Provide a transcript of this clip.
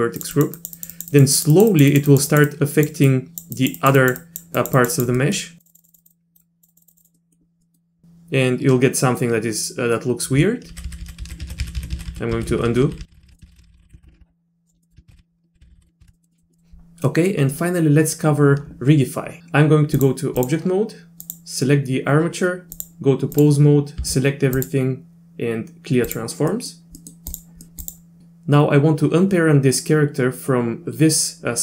vertex group. Then slowly it will start affecting the other parts of the mesh. And you'll get something that that looks weird. I'm going to undo. Okay, and finally let's cover Rigify. I'm going to go to object mode, select the armature, go to pose mode, select everything, and clear transforms. Now I want to unparent this character from this